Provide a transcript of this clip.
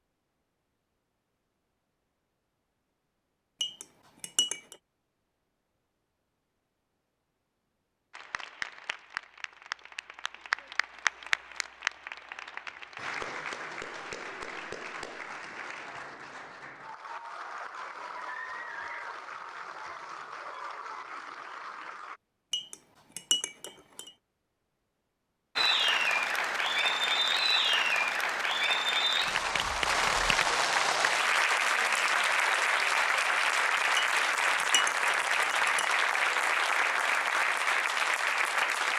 (no speech)